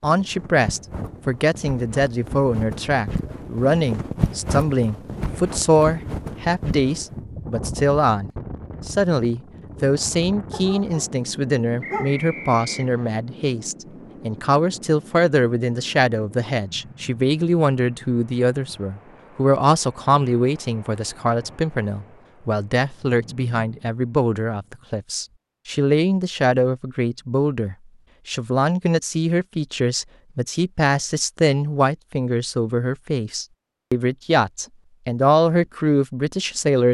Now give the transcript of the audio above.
On she pressed, forgetting the deadly foe on her track, running, stumbling, footsore, half-dazed, but still on. Suddenly, those same keen instincts within her made her pause in her mad haste, and cower still farther within the shadow of the hedge. She vaguely wondered who the others were, who were also calmly waiting for the Scarlet Pimpernel, while death lurked behind every boulder of the cliffs. She lay in the shadow of a great boulder. Chauvelin could not see her features, but he passed his thin, white fingers over her face. Favorite yacht, and all her crew of British sailors